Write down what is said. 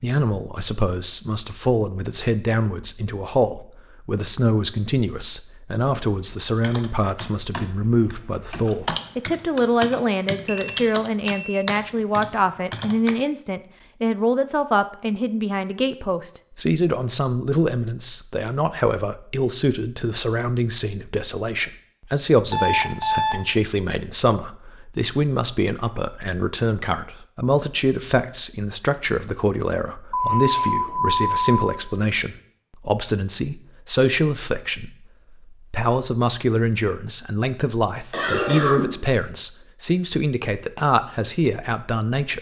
The animal, I suppose, must have fallen with its head downwards into a hole, where the snow was continuous, and afterwards the surrounding parts must have been removed by the thaw. It tipped a little as it landed, so that Cyril and Anthea naturally walked off it, and in an instant it had rolled itself up and hidden behind a gate-post. Seated on some little eminence, they are not, however, ill-suited to the surrounding scene of desolation. As the observations have been chiefly made in summer, this wind must be an upper and return current. A multitude of facts in the structure of the Cordillera on this view receive a simple explanation. Obstinacy, social affection, powers of muscular endurance, and length of life than either of its parents seems to indicate that art has here outdone nature.